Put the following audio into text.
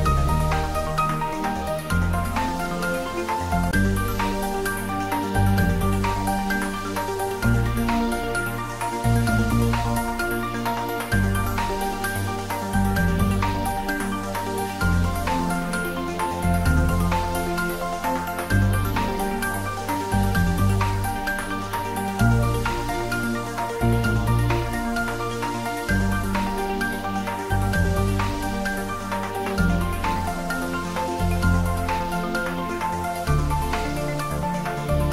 (no speech)